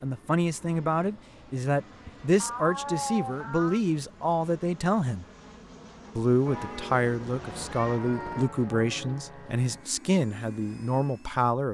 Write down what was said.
And the funniest thing about it is that this arch-deceiver believes all that they tell him. Blue with the tired look of scholarly lucubrations, and his skin had the normal pallor